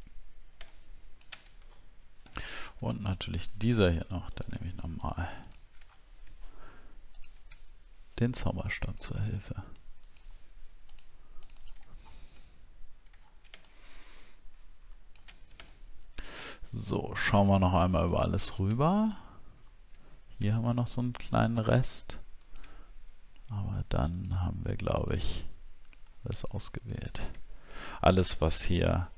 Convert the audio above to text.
Und natürlich dieser hier noch, da nehme ich nochmal den Zauberstab zur Hilfe. So, schauen wir noch einmal über alles rüber. Hier haben wir noch so einen kleinen Rest. Aber dann haben wir, glaube ich, alles ausgewählt. Alles, was hier